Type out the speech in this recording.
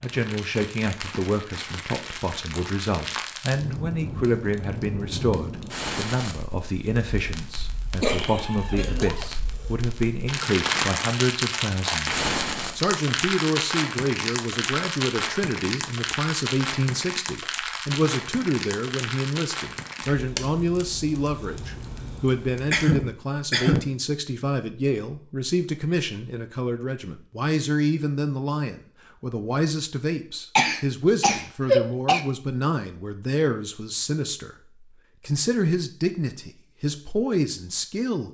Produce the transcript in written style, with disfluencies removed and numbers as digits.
A general shaking up of the workers from top to bottom would result, and when equilibrium had been restored, the number of the inefficients at the bottom of the abyss would have been increased by hundreds of thousands. Sergeant Theodore C. Glazier was a graduate of Trinity in the class of 1860 and was a tutor there when he enlisted. Sergeant Romulus C. Loveridge, who had been entered in the class of 1865 at Yale, received a commission in a colored regiment. Wiser even than the lion, or the wisest of apes, his wisdom, furthermore, was benign where theirs was sinister. Consider his dignity, his poise and skill,